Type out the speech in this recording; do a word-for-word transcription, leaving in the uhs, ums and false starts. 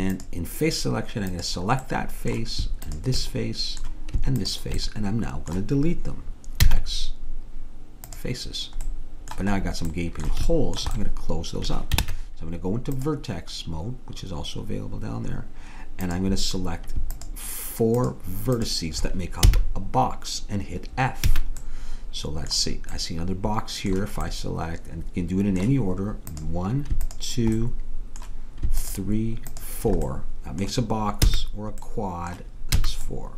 And in face selection, I'm going to select that face and this face and this face, and I'm now going to delete them. X faces. But now I got some gaping holes. I'm going to close those up. So I'm going to go into vertex mode, which is also available down there, and I'm going to select four vertices that make up a box and hit F. So let's see. I see another box here. If I select, and you can do it in any order, one, two, three, four. That makes a box or a quad. That's four.